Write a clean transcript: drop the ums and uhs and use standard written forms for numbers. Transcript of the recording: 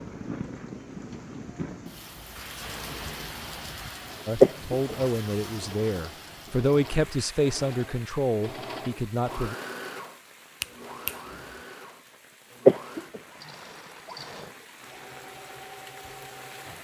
Told Owen that it was there. For though he kept his face under control, he could not prevent.